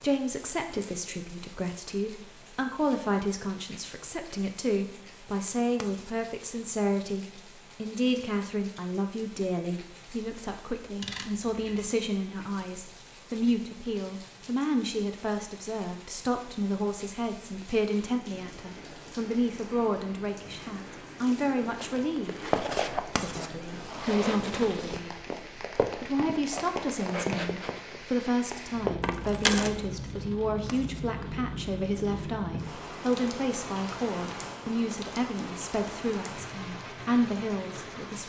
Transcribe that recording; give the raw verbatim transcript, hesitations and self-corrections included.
James accepted this tribute of gratitude, and qualified his conscience for accepting it too, by saying with perfect sincerity, "Indeed, Catherine, I love you dearly." He looked up quickly, and saw the indecision in her eyes, the mute appeal. The man she had first observed stopped near the horses' heads and peered intently at her from beneath a broad and rakish hat. "I'm very much relieved," said Beverly, who was not at all relieved. "But why have you stopped us in this manner?" For the first time Beverly noticed that he wore a huge black patch over his left eye, held in place by a cord. The news had evidently sped through Axphain and the hills with the